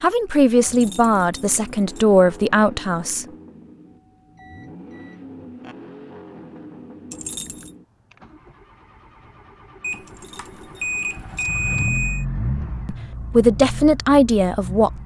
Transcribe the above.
having previously barred the second door of the outhouse. With a definite idea of what